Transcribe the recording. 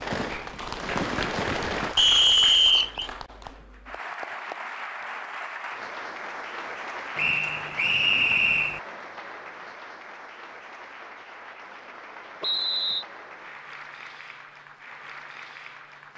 (no speech)